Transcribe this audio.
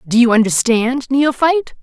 Do you understand, neophyte?